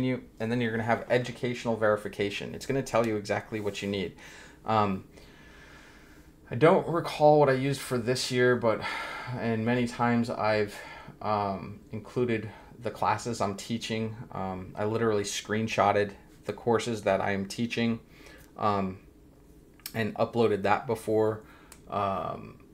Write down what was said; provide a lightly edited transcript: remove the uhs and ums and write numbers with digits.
and then you're going to have educational verification. It's going to tell you exactly what you need. I don't recall what I used for this year, and many times I've included the classes I'm teaching. I literally screenshotted the courses that I am teaching and uploaded that before